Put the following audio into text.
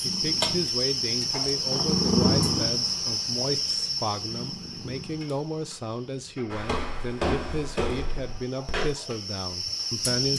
He picked his way daintily over the wide beds of moist sphagnum, making no more sound as he went than if his feet had been of thistledown. Companions